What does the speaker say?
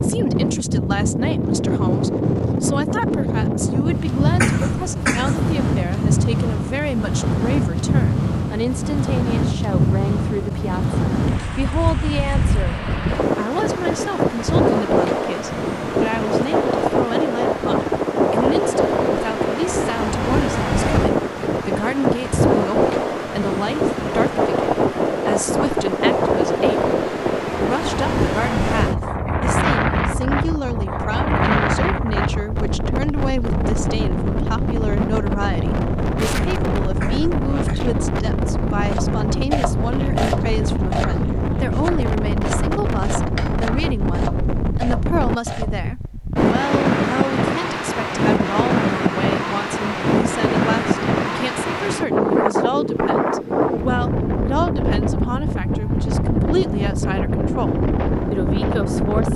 seemed interested last night, Mr. Holmes, so I thought perhaps you would be glad to be present now that the affair has taken a very much graver turn. An instantaneous shout rang through the piazza. Behold the answer! I was myself consulting upon the case, but I was unable to throw any light upon it. In an instant, without the least sound to warn us of his coming, the garden gates swung open, and a light, dark figure, as swift and active as an ape, rushed up the garden path, the same singularly proud and reserved nature which turned away with disdain from popular notoriety was capable of being moved to its depths by spontaneous wonder and praise from a friend. There only remained a single bust, the reading one, and the pearl must be there. Well, we can't expect to have it all our own way, Watson, he said at last. We can't say for certain, because it all depends. Well, it all depends upon a factor which is completely outside our control. Ludovico swore